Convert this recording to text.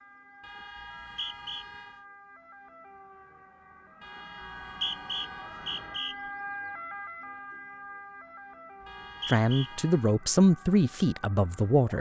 Strand to the rope some 3 feet above the water.